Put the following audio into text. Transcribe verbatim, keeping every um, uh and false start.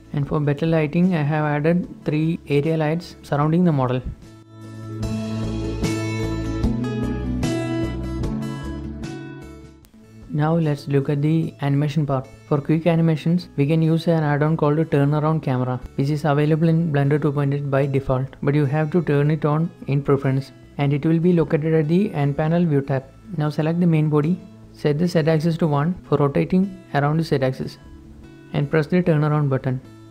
And for better lighting, I have added three area lights surrounding the model. Now let's look at the animation part. For quick animations, we can use an add-on called Turnaround Camera, which is available in Blender two point eight by default, but you have to turn it on in Preference, and it will be located at the End Panel View tab. Now select the main body, set the Z axis to one for rotating around the Z axis, and press the turnaround button.